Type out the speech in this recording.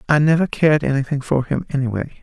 I never cared anything for him anyway.